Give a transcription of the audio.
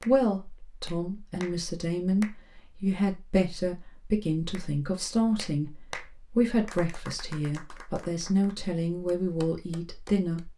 Well, Tom and Mr. Damon, you had better begin to think of starting. We've had breakfast here, but there's no telling where we will eat dinner.